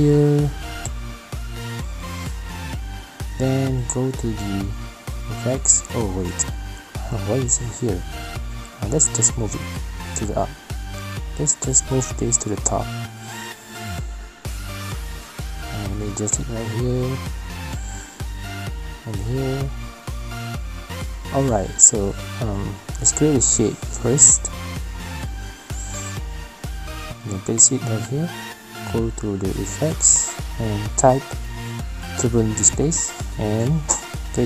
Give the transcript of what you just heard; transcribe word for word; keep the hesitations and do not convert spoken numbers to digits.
here, then go to the effects. Oh wait, why is it here? Uh, let's just move it to the up. Let's just move this to the top. Uh, let me adjust it right here and here. Alright, so um, let's create a shape first. Then place it right here. Go to the effects and type Turbo Displace and